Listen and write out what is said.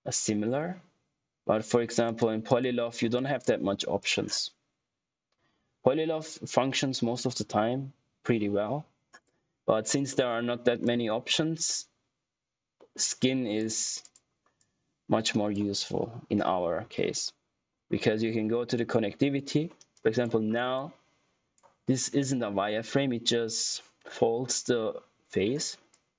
similar. But for example, in Polylove, you don't have that much options. Polylove functions most of the time pretty well. But since there are not that many options, Skin is much more useful in our case, because you can go to the connectivity. For example, now this isn't a wireframe, it just folds the face.